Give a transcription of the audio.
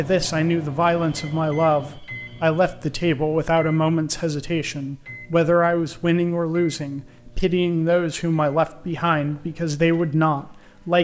By this I knew the violence of my love. I left the table without a moment's hesitation, whether I was winning or losing, pitying those whom I left behind because they would not, like